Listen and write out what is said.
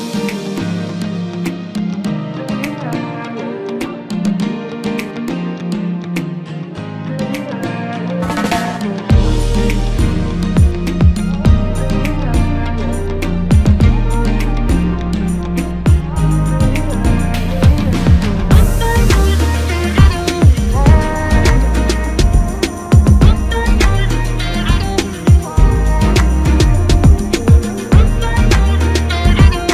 (no speech)